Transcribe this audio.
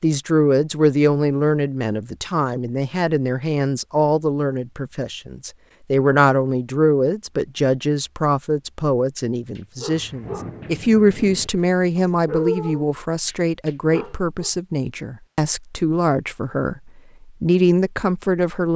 These Druids were the only learned men of the time, and they had in their hands all the learned professions. They were not only Druids, but judges, prophets, poets, and even physicians. If you refuse to marry him, I believe you will frustrate a great purpose of nature. Ask too large for her, needing the comfort of her